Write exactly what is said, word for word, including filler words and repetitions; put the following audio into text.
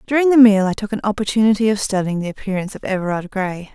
During the meal I took an opportunity of studying the appearance of Everard Grey.